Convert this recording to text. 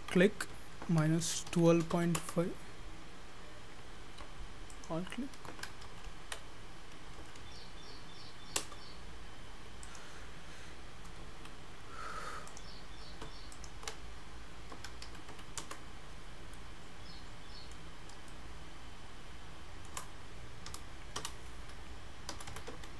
click minus 12.5 alt click.